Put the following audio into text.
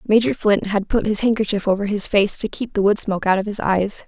Major Flint had put his handkerchief over his face to keep the wood smoke out of his eyes.